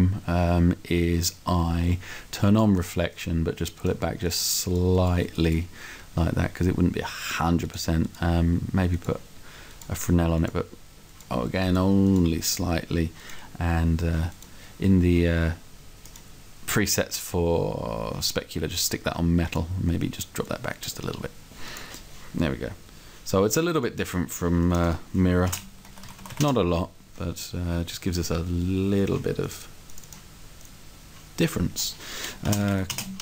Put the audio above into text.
is I turn on reflection, but just pull it back just slightly like that, because it wouldn't be 100%. Maybe put a Fresnel on it, but again only slightly. And in the presets for specular, just stick that on metal, maybe just drop that back just a little bit. There we go. So it's a little bit different from mirror, not a lot, but just gives us a little bit of difference.